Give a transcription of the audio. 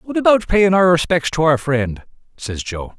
"What about paying our respects to our friend?" says Joe.